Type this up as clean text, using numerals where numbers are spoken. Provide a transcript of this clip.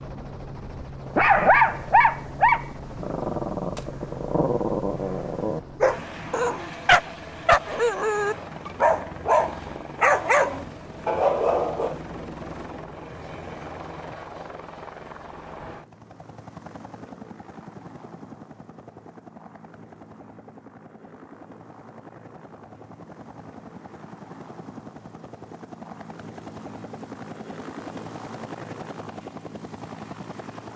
(no speech)